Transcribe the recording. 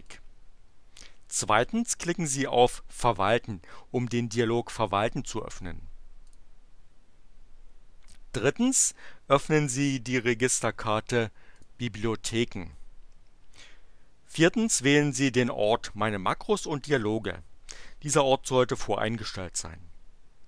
Zweitens klicken Sie auf Verwalten, um den Dialog Verwalten zu öffnen. Drittens öffnen Sie die Registerkarte Bibliotheken. Viertens wählen Sie den Ort Meine Makros und Dialoge. Dieser Ort sollte voreingestellt sein.